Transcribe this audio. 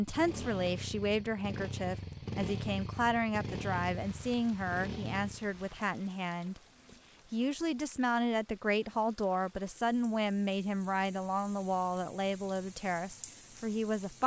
intense relief, she waved her handkerchief as he came clattering up the drive, and seeing her, he answered with hat in hand. He usually dismounted at the great hall door, but a sudden whim made him ride along the wall that lay below the terrace, for he was a